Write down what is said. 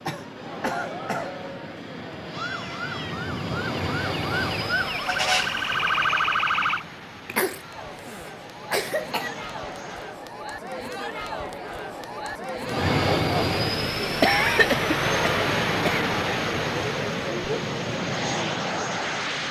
(no speech)